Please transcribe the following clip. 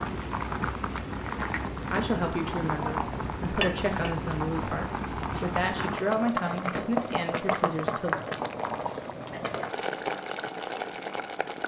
I shall help you to remember, and put a check on this unruly part." With that she drew out my tongue and snipped the end with her scissors till